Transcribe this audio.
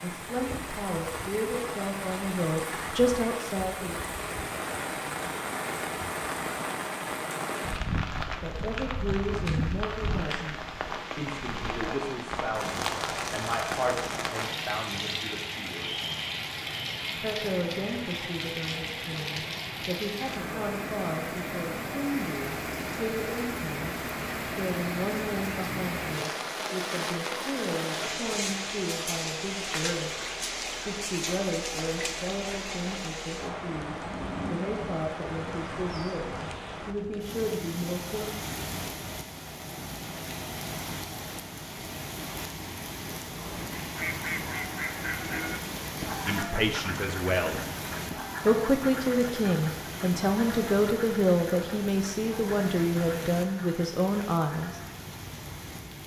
A splendid palace reared itself on the hill just outside the evergreens in mortal legend. Peace be to your whistles sound, and my heart and found into the field. Echo again proceeded on his journey, but he hadn't gone far before a Hindu came in him, driving one man behind him, which had been clearly torn through by a big bird. His two brothers were as jealous of him as they could be, and they thought that with his good looks, he would be sure to be more fortunate. Impatient as well. Go quickly to the king, and tell him to go to the hill that he may see the wonder you have done with his own eyes.